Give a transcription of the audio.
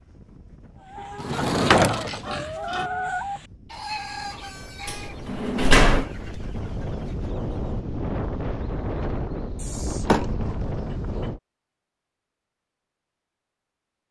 (no speech)